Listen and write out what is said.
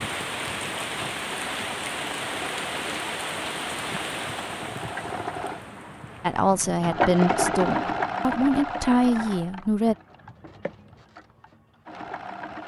And also had been stolen for 1 entire year. Nu red.